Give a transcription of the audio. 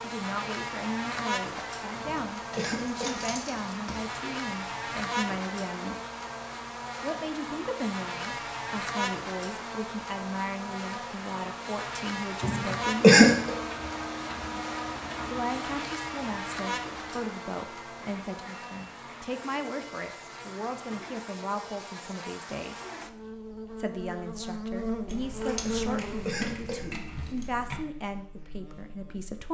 Do not wait for anyone to alert. Back down. Then she bent down, her head screaming, like she minded the enemy. "What made you think of them, lad?" asked one of the boys, looking admiringly at the lad of 14 who had just spoken. "The Lancaster schoolmaster heard of the boat, and said to his friend, 'Take my word for it, the world's going to hear from Rob Fulton some of these days,'" said the young instructor, and he slipped a short piece of paper to him, and fastened the end with paper and a piece of twine.